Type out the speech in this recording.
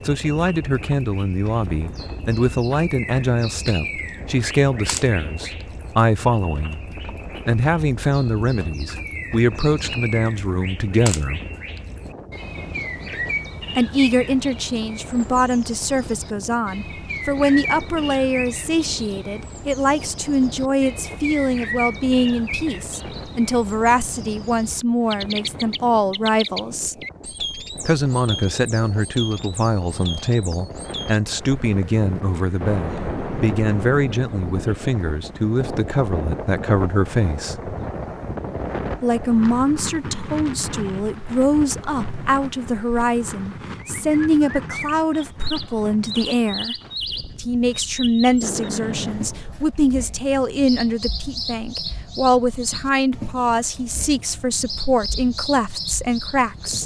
So she lighted her candle in the lobby, and with a light and agile step, she scaled the stairs, I following. And having found the remedies, we approached Madame's room together. An eager interchange from bottom to surface goes on, for when the upper layer is satiated, it likes to enjoy its feeling of well-being and peace, until veracity once more makes them all rivals. Cousin Monica set down her 2 little vials on the table, and stooping again over the bed, began very gently with her fingers to lift the coverlet that covered her face. Like a monster toadstool, it grows up out of the horizon, sending up a cloud of purple into the air. He makes tremendous exertions, whipping his tail in under the peat bank, while with his hind paws he seeks for support in clefts and cracks.